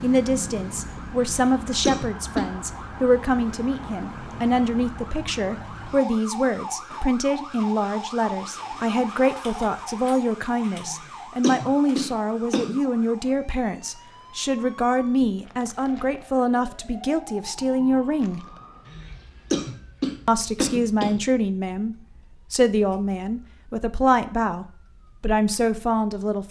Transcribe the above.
In the distance were some of the shepherd's friends who were coming to meet him, and underneath the picture were these words, printed in large letters: "I had grateful thoughts of all your kindness, and my only sorrow was that you and your dear parents should regard me as ungrateful enough to be guilty of stealing your ring." "Must excuse my intruding, ma'am," said the old man, with a polite bow, "but I'm so fond of little